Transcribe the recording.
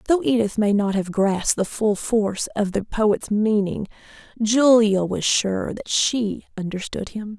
Though Edith may not have grasped the full force of the poet's meaning, Julia was sure that she understood him.